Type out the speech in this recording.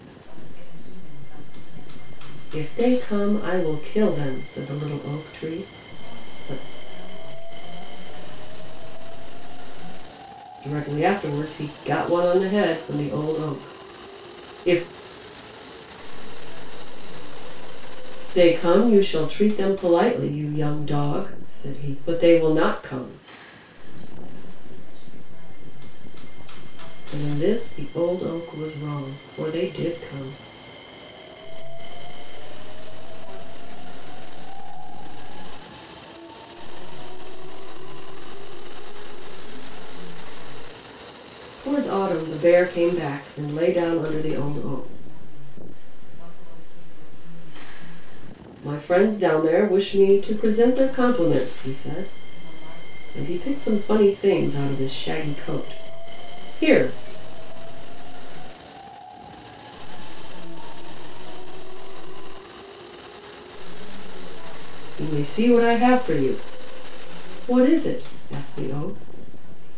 "If they come, I will kill them," said the little oak tree. But directly afterwards, he got one on the head from the old oak. "If they come, you shall treat them politely, you young dog," said he, "but they will not come." And in this the old oak was wrong, for they did come. Towards autumn, the bear came back and lay down under the old oak. "My friends down there wish me to present their compliments," he said. And he picked some funny things out of his shaggy coat. "Here." "You may see what I have for you." "What is it?" asked the oak.